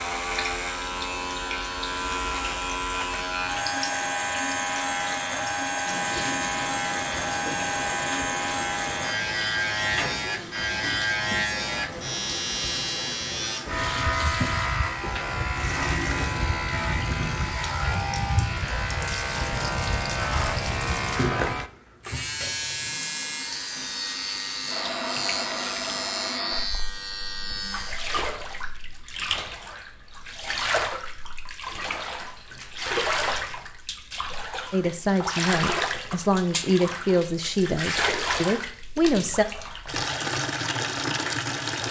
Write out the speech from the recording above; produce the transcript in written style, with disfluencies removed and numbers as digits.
Ada sighed to know, as long as Edith feels as she does. We know